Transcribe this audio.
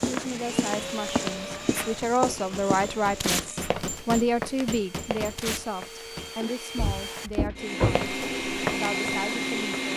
with middle-sized mushrooms, which are also of the right ripeness. When they are too big, they are too soft, and if small, they are too hard, about the size of the meter.